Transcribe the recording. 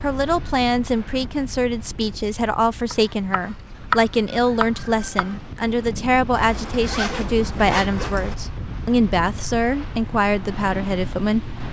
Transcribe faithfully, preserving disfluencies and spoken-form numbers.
Her little plans and preconcerted speeches had all forsaken her, like an ill-learnt lesson, under the terrible agitation produced by Adam's words. "In Bath, sir?" inquired the powder-headed footman.